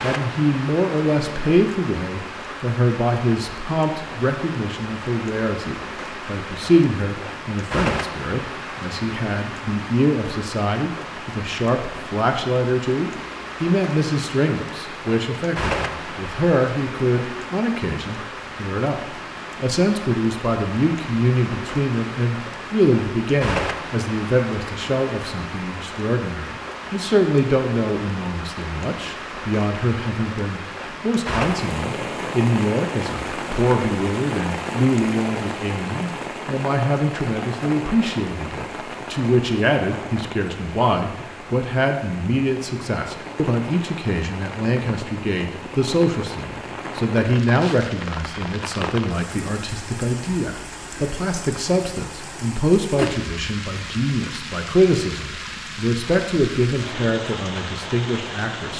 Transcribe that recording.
that he more or less paved the way for her by his prompt recognition of her rarity, by preceding her in the feminine spirit, as he had the ear of society with a sharp flashlight or two. He met Mrs. Stringham, which affected him. With her he could, on occasion, clear it up. A sense produced by the mute communion between them, and really the beginning, as the event was to show of something extraordinary. I certainly don't know enormously much, beyond her having been most kind to me in New York as a poor bewildered and newly landed alien, and my having tremendously appreciated it, to which he added, he scarce knew why, what had an immediate successor. On each occasion at Lancaster Gate, the social scene, so that he now recognized in it something like the artistic idea, the plastic substance, imposed by tradition, by genius, by criticism, in respect to a given character on a distinguished actress